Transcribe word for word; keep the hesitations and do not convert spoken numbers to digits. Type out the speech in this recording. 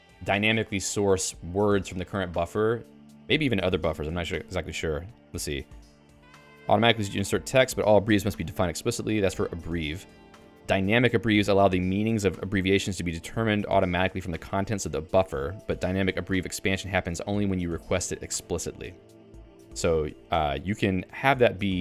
dynamically source words from the current buffer, maybe even other buffers. I'm not sure, exactly sure. Let's see. Automatically insert text, but all abbreviations must be defined explicitly. That's for abbrev. Dynamic abbreves allow the meanings of abbreviations to be determined automatically from the contents of the buffer, but dynamic abbrev expansion happens only when you request it explicitly. So uh, you can have that be